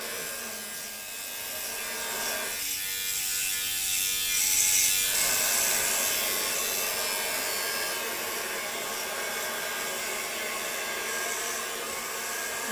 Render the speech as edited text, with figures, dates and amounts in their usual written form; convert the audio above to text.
(no speech)